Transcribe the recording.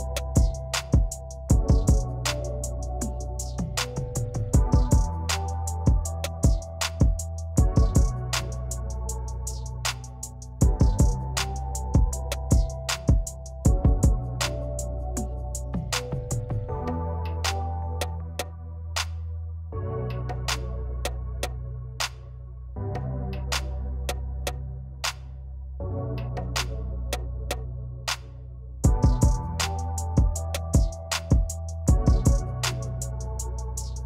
(no speech)